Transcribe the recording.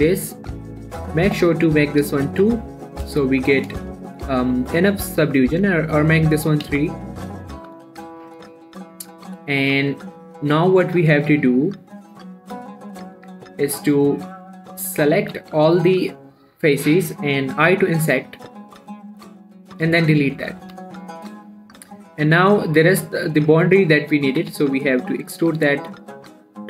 this. Make sure to make this one 2 so we get enough subdivision, or make this one 3. And now what we have to do is to select all the faces and I to insect, and then delete that. And now there is the boundary that we needed, so we have to extrude that